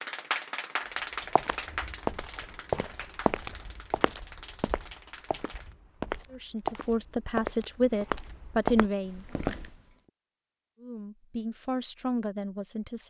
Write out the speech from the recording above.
Exertion to force the passage with it, but in vain. The boom being far stronger than was anticipated,